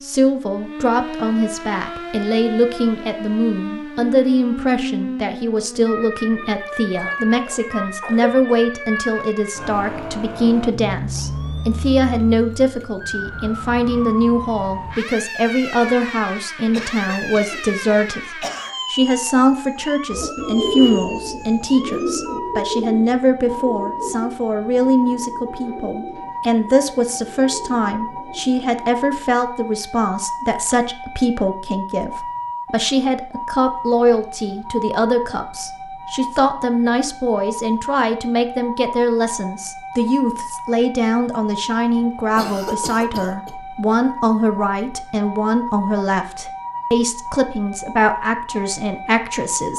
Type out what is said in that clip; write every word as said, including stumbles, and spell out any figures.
Silver dropped on his back and lay looking at the moon, under the impression that he was still looking at Thea. The Mexicans never wait until it is dark to begin to dance, and Thea had no difficulty in finding the new hall because every other house in the town was deserted. She had sung for churches and funerals and teachers, but she had never before sung for a really musical people, and this was the first time she had ever felt the response that such people can give. But she had a cub loyalty to the other cubs. She thought them nice boys and tried to make them get their lessons. The youths lay down on the shining gravel beside her, one on her right and one on her left. Paste clippings about actors and actresses